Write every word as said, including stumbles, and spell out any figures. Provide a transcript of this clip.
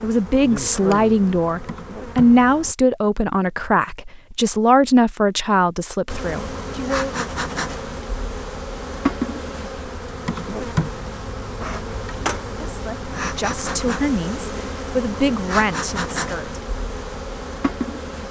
It was a big sliding door, and now stood open on a crack, just large enough for a child to slip through. This slipped just to her knees, with a big rent in the skirt.